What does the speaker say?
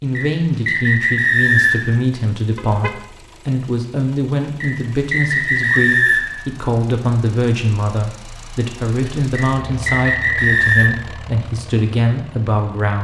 In vain did he entreat Venus to permit him to depart, and it was only when, in the bitterness of his grief, he called upon the Virgin Mother, that a rift in the mountainside appeared to him, and he stood again above ground.